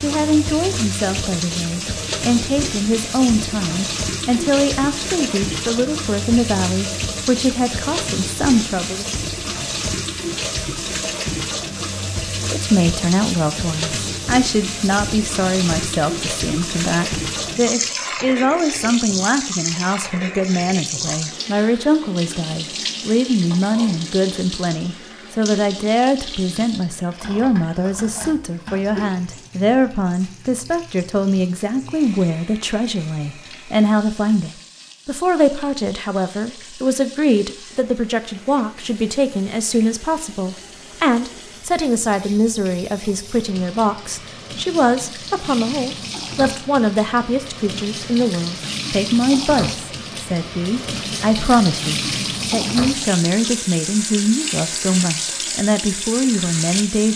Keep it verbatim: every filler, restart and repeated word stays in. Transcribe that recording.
He had enjoyed himself by the way, and taken his own time, until he actually reached the little brook in the valley, which it had cost him some trouble. Which may turn out well for us. I should not be sorry myself to see him come back. There is always something lacking in a house when a good man is away. My rich uncle has died, leaving me money and goods in plenty, so that I dare to present myself to your mother as a suitor for your hand. Thereupon, the spectre told me exactly where the treasure lay, and how to find it. Before they parted, however, it was agreed that the projected walk should be taken as soon as possible, and, setting aside the misery of his quitting their box, she was, upon the whole, left one of the happiest creatures in the world. Take my advice, said he. I promise you that you shall marry this maiden whom you love so much, and that before you are many days